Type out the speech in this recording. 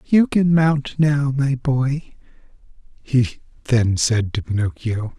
You can mount now, my boy," he then said to Pinocchio.